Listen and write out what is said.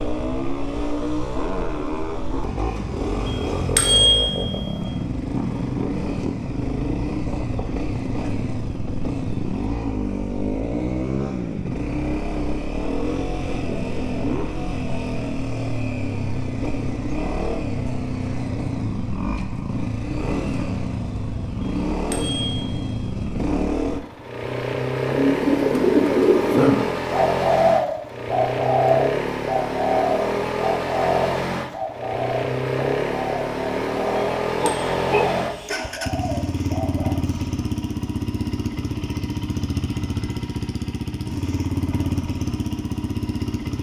(no speech)